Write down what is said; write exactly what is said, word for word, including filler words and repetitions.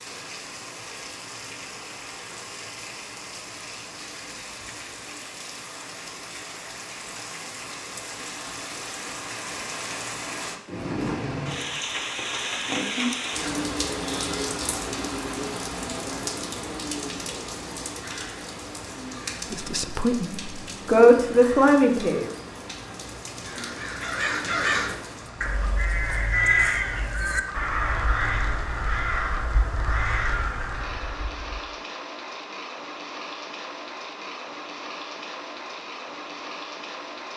Disappointment. Go to the slimy cave.